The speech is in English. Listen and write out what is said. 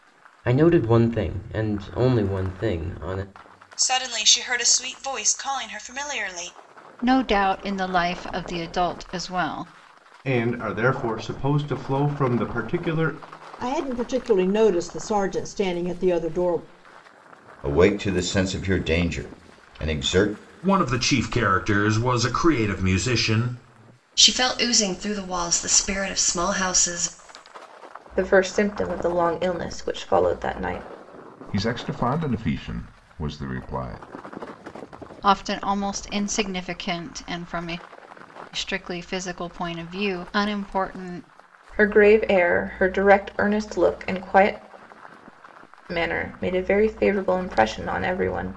I noted one thing, and only one thing, on it. Suddenly she heard a sweet voice calling her familiarly. No doubt in the life of the adult as well. And are therefore supposed to flow from the particular... I hadn't particularly noticed the sergeant standing at the other door. Awake to the sense of your danger, and exert... One of the chief characters was a creative musician. She felt oozing through the walls the spirit of small houses. The first symptom of the long illness which followed that night. He's extra fond of Ephesian, was the reply. Often almost insignificant, and from a strictly physical point of view, unimportant. Her grave air, her direct, earnest look, and quiet manner made a very favorable impression on everyone.